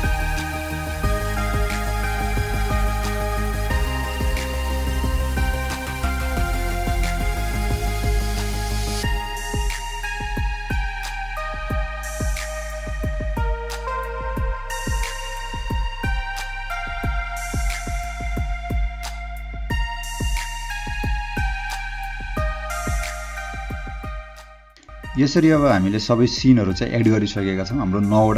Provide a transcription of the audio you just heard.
यसरी अब हामीले सबै सिनहरु चाहिँ एड गरिसकेका छौं हाम्रो 9